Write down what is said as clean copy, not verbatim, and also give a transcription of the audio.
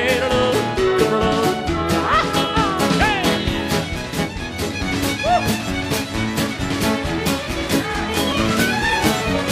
(no speech)